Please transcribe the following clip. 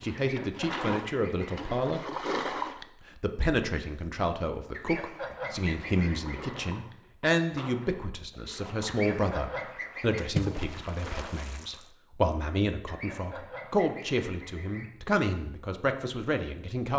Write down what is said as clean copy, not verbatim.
She hated the cheap furniture of the little parlour, the penetrating contralto of the cook, singing hymns in the kitchen, and the ubiquitousness of her small brother, in addressing the pigs by their pet names, while Mammy, in a cotton frock, called cheerfully to him to come in because breakfast was ready and getting cold.